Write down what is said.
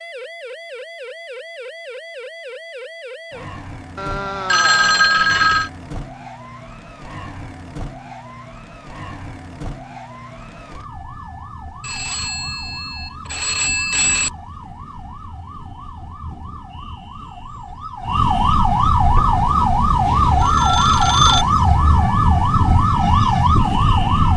(no speech)